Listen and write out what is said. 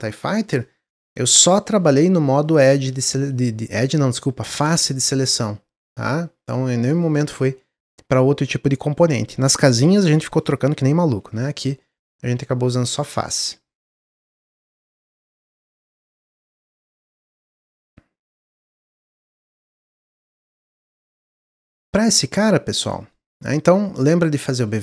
TIE Fighter, eu só trabalhei no modo face de seleção, tá? Então em nenhum momento foi para outro tipo de componente. Nas casinhas a gente ficou trocando que nem maluco, né? Aqui a gente acabou usando só face. Para esse cara, pessoal, então lembra de fazer o